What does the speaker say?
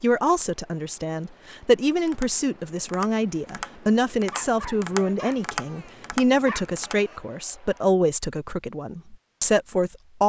You are also to understand that even in pursuit of this wrong idea, enough in itself to have ruined any king, he never took a straight course, but always took a crooked one. Set forth